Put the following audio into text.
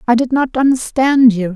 I did not understand you.